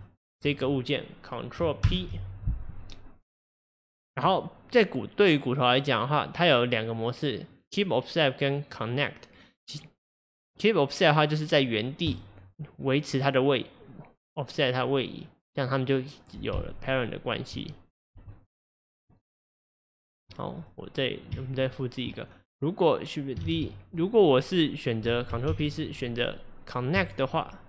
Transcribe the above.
这个物件 ，Ctrl P。然后在对于骨头来讲的话，它有2个模式 ，Keep Offset 跟 Connect。Keep Offset 的话就是在原地维持它的offset 它的位移，这样他们就有了 parent 的关系。好，我们再复制一个。如果我是选择 Ctrl P 是选择 Connect 的话，